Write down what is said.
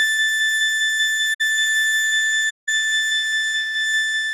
(no speech)